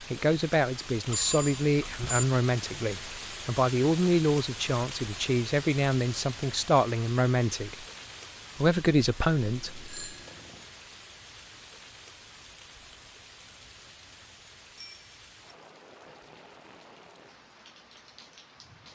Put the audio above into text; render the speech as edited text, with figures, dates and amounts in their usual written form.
It goes about its business solidly and unromantically, and by the ordinary laws of chance it achieves every now and then something startling and romantic. However good his opponent,